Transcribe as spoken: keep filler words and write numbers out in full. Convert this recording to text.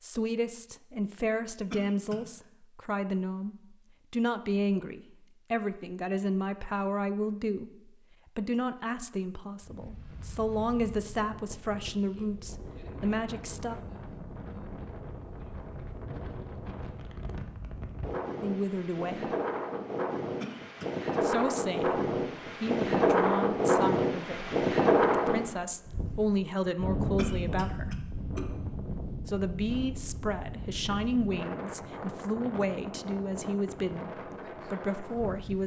"Sweetest and fairest of damsels," cried the gnome, "do not be angry. Everything that is in my power I will do. But do not ask the impossible. So long as the sap was fresh in the roots, the magic stuff withered away." So saying, he would have drawn aside her veil, but the princess only held it more closely about her. So the bee spread his shining wings and flew away to do as he was bidden, but before he was